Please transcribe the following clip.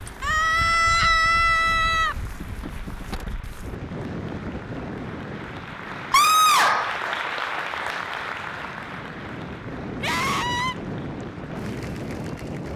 (no speech)